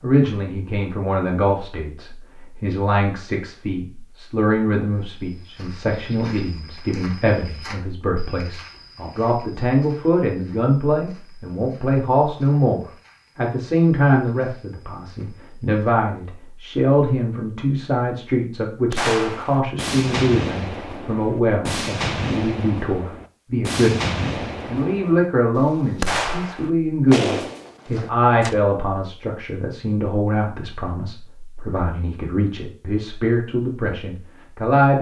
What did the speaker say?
Originally he came from one of the Gulf states, his lank 6 feet, slurring rhythm of speech, and sectional idioms giving evidence of his birthplace. I'll drop the tanglefoot and the gunplay, and won't play hoss no more. At the same time, the rest of the posse, divided, shelled him from 2 side streets up which they were cautiously maneuvering from a well-kept detour. Be a good one, and leave liquor alone and peacefully and good. His eye fell upon a structure that seemed to hold out this promise, providing he could reach it. His spiritual depression collided